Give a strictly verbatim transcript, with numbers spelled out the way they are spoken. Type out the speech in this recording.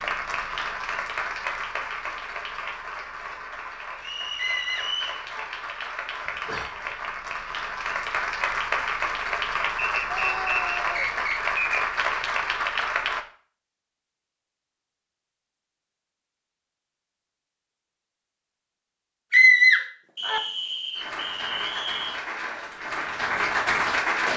(no speech)